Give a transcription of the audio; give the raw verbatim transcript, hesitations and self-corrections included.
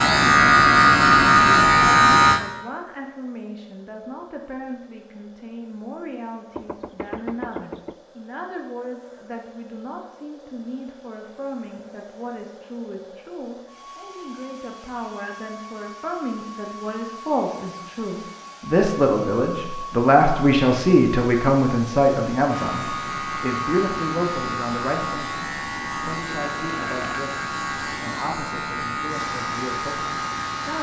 But one affirmation does not apparently contain more realities than another. In other words, that we do not seem to need for affirming that what is true is true, any greater power than for affirming that what is false is true. This little village, the last we shall see till we come within sight of the Amazon, is beautifully located on the right bank, twenty-five feet above the river, and opposite the confluence of the Rio Coco.